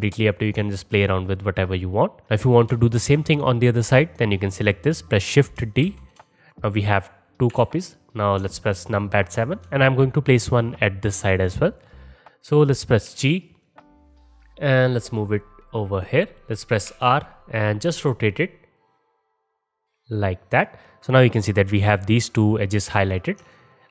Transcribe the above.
Completely up to you. You can just play around with whatever you want. Now, if you want to do the same thing on the other side, then you can select this, press Shift D. Now we have 2 copies. Now let's press numpad 7, and I'm going to place one at this side as well. So let's press G and let's move it over here. Let's press R and just rotate it like that. So now you can see that we have these 2 edges highlighted.